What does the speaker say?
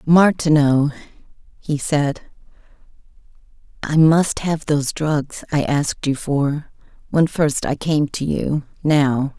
"Martineau," he said. "I must have those drugs I asked you for when first I came to you. Now,